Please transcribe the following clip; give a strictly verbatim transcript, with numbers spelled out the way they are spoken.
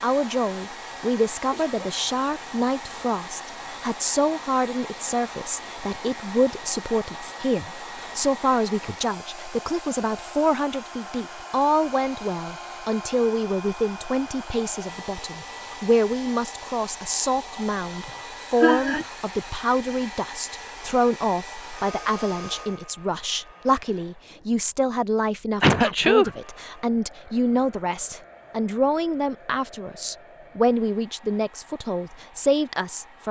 our joy, we discovered that the sharp night frost had so hardened its surface that it would support us. Here, so far as we could judge, the cliff was about four hundred feet deep. All went well until we were within twenty paces of the bottom, where we must cross a soft mound formed of the powdery dust thrown off by the avalanche in its rush. Luckily, you still had life enough to catch hold of it, and you know the rest. And drawing them after us when we reached the next foothold saved us from